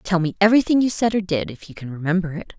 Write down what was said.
Tell me everything you said or did if you can remember it.